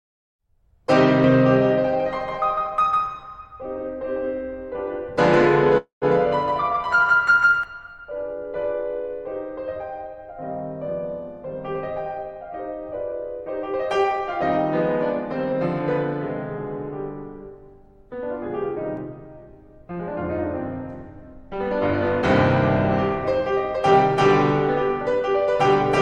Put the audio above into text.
(no speech)